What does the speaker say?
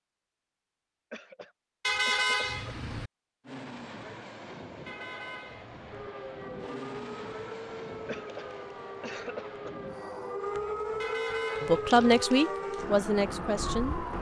Book club next week was the next question.